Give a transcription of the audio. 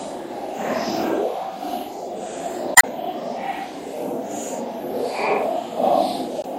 (no speech)